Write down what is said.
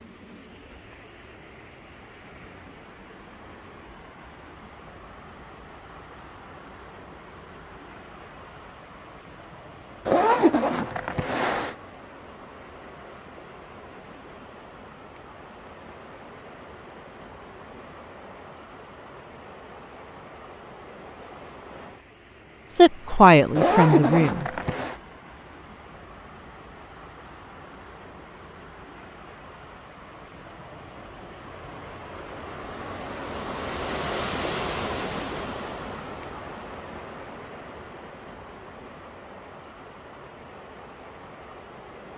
Slip quietly from the room.